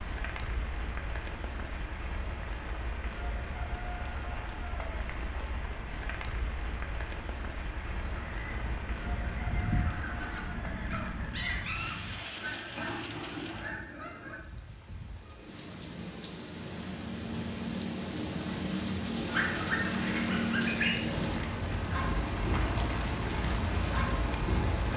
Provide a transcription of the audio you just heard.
(no speech)